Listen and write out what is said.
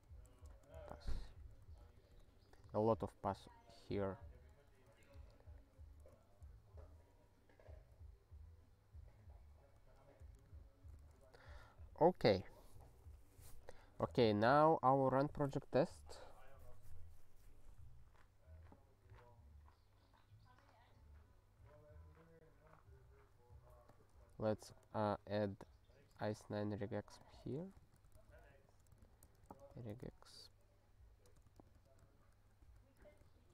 Pass. A lot of pass here. Okay. Okay, now I will run project test. Let's add ICE9 regex here. Regex.